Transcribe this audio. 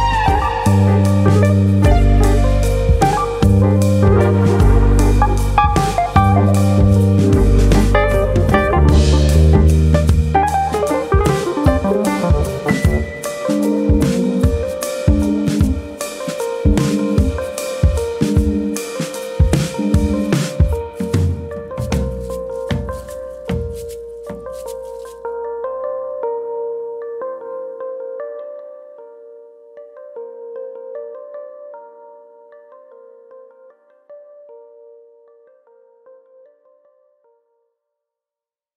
(no speech)